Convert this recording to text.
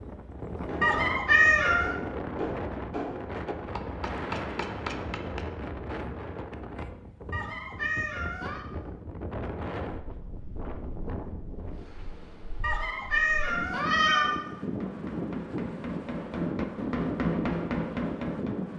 (no speech)